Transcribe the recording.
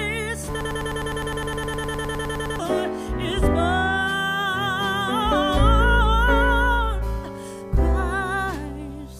(no speech)